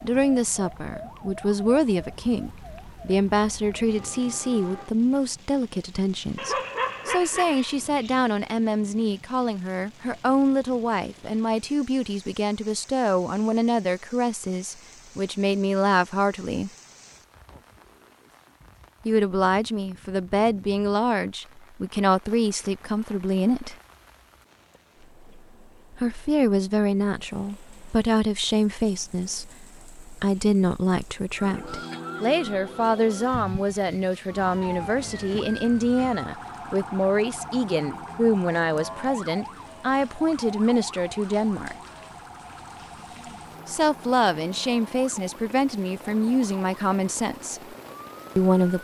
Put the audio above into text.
During the supper, which was worthy of a king, the ambassador treated CC with the most delicate attentions. So saying, she sat down on MM's knee, calling her her own little wife, and my two beauties began to bestow on one another caresses, which made me laugh heartily. You would oblige me, for the bed being large, we can all three sleep comfortably in it. Her fear was very natural, but out of shamefacedness, I did not like to retract. Later, Father Zom was at Notre Dame University in Indiana, with Maurice Egan, whom, when I was president, I appointed minister to Denmark. Self-love and shamefacedness prevented me from using my common sense. One of the